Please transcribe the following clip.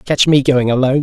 Catch me going alone.